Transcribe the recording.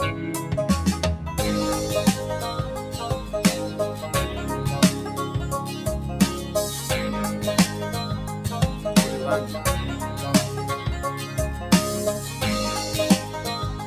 (no speech)